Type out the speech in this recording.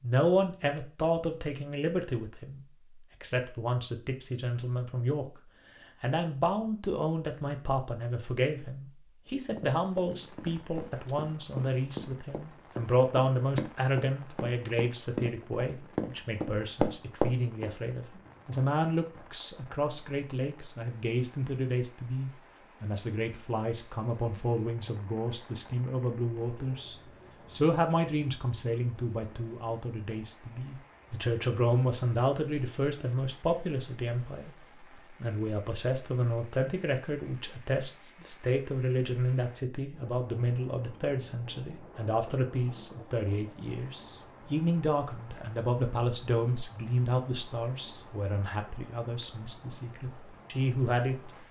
No one ever thought of taking a liberty with him, except once a tipsy gentleman from York, and I am bound to own that my papa never forgave him. He set the humblest people at once on their ease with him, and brought down the most arrogant by a grave satiric way, which made persons exceedingly afraid of him. As a man looks across great lakes, I have gazed into the days to be, and as the great flies come upon full wings of ghost to skim over blue waters, so have my dreams come sailing 2 by 2 out of the days to be. The Church of Rome was undoubtedly the first and most populous of the empire, and we are possessed of an authentic record which attests the state of religion in that city about the middle of the 3rd century, and after a peace of 38 years. Evening darkened, and above the palace domes gleamed out the stars, where unhappily others missed the secret. She who had it